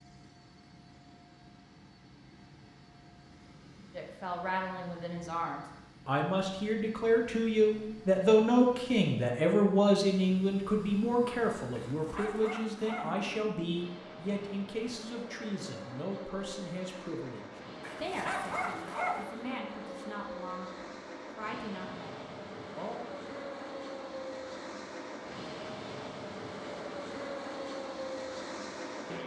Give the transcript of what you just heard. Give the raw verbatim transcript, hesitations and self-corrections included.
Dick fell rattling within his arms. I must here declare to you that though no king that ever was in England could be more careful of your privileges than I shall be, yet in cases of treason no person has privilege. There, said he, is a man who does not belong, for I do not know. Oh.